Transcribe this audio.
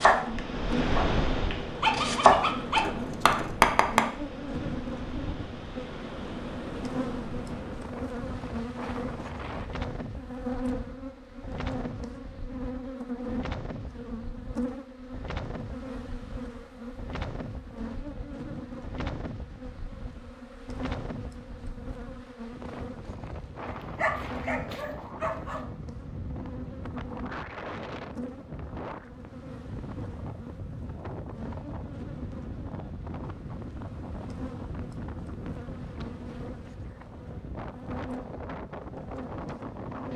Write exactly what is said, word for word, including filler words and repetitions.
(no speech)